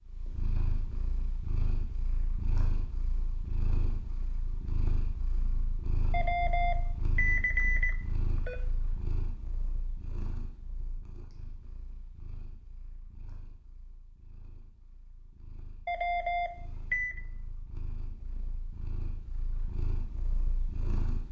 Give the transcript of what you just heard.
(no speech)